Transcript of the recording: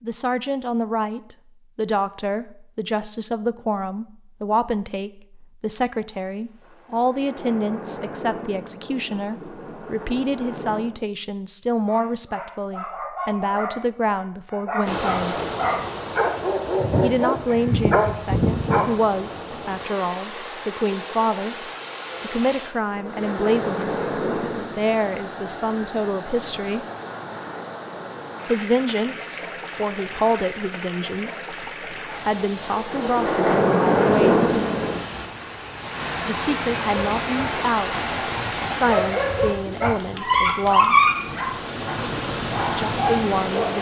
The sergeant on the right, the doctor, the justice of the quorum, the wapentake, the secretary, all the attendants except the executioner, repeated his salutation still more respectfully, and bowed to the ground before Gwynplaine. He did not blame James II, who was, after all, the Queen's father, to commit a crime and emblazon it. There is the sum total of history. His vengeance, for he called it his vengeance, had been softly brought to him in all ways. The secret had not oozed out, silence being an element of law. Just in one of the